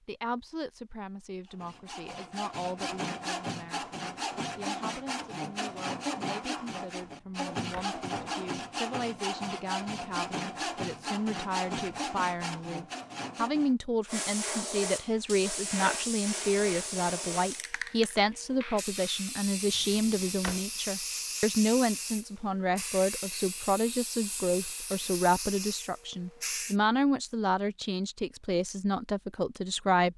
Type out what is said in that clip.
The absolute supremacy of democracy is not all that we have in America. The inhabitants of the New World may be considered from more than one point of view. Civilization began in the cabinet, but it soon retired to expire in the womb. Having been told from infancy that his race is naturally inferior to that of the white, he assents to the proposition and is ashamed of his own nature. There is no instance upon record of so prodigious a growth or so rapid a destruction. The manner in which the latter change takes place is not difficult to describe.